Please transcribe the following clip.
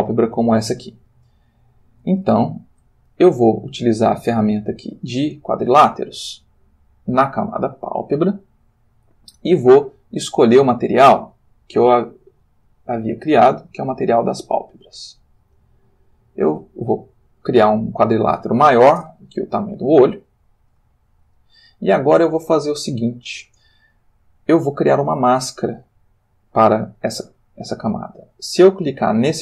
álgebra como essa aqui. Então, eu vou utilizar a ferramenta aqui de quadriláteros na camada pálpebra e vou escolher o material que eu havia criado, que é o material das pálpebras. Eu vou criar um quadrilátero maior que o tamanho do olho. E agora eu vou fazer o seguinte. Eu vou criar uma máscara para essa camada. Se eu clicar nesse